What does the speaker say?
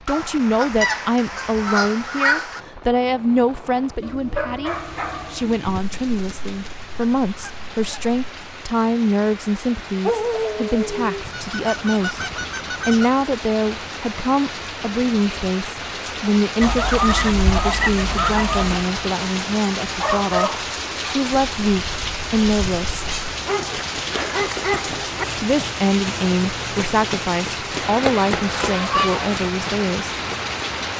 Don't you know that I'm alone here? That I have no friends but you and Patty?" She went on tremulously. For months, her strength, time, nerves, and sympathies had been taxed to the utmost. And now that there had come a breathing space, when the intricate machinery of her scheme had gone for a moment without her hand at the throttle, she was left weak and nerveless. To this end and aim were sacrificed all the life and strength that were ever was theirs.